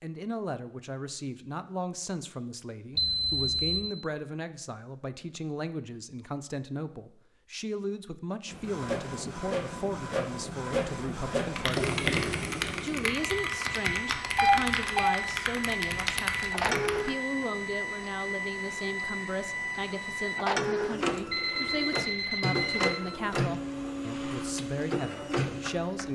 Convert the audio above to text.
And in a letter which I received not long since from this lady, who was gaining the bread of an exile by teaching languages in Constantinople, she alludes with much feeling to the support afforded by Miss Foray to the Republican Party. Julie, isn't it strange, the kind of lives so many of us have to live? People who owned it were now living the same cumbrous, magnificent life in the country, which they would soon come up to live in the capital. It's very heavy. Shells